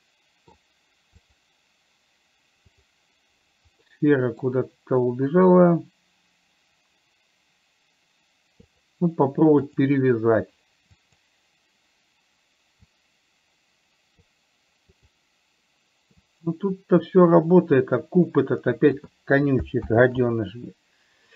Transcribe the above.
Сфера куда-то убежала. Ну, попробовать перевязать. Ну, тут-то все работает, а куб этот опять конючит, гаденыш.